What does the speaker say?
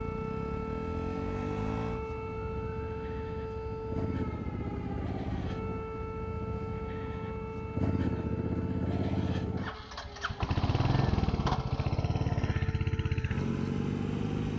(no speech)